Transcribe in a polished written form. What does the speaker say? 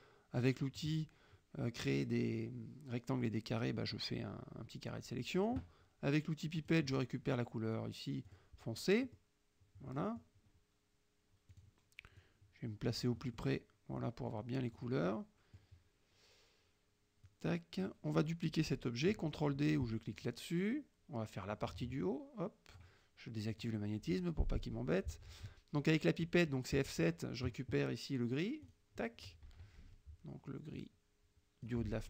Avec l'outil créer des rectangles et des carrés, je fais un petit carré de sélection. Avec l'outil pipette, je récupère la couleur ici foncée. Voilà. Je vais me placer au plus près, voilà, pour avoir bien les couleurs. Tac. On va dupliquer cet objet, CTRL D ou je clique là-dessus. On va faire la partie du haut. Hop. Je désactive le magnétisme pour pas qu'il m'embête. Donc avec la pipette, donc c'est F7, je récupère ici le gris. Tac. Donc le gris du haut de la